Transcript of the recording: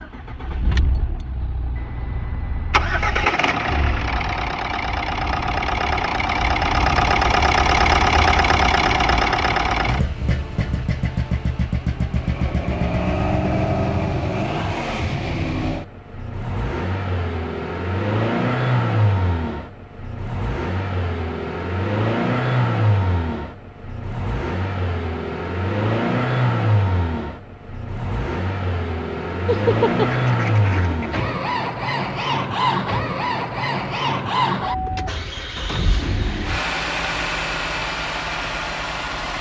(no speech)